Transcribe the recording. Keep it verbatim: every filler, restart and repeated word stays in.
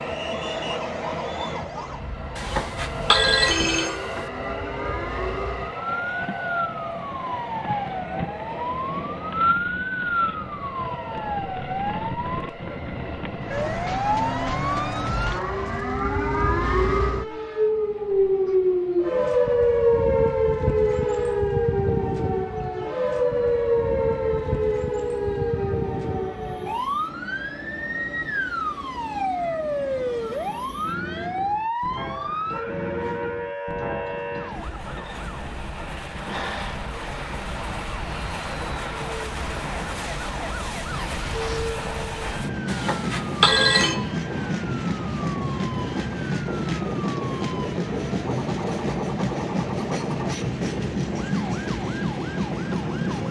(no speech)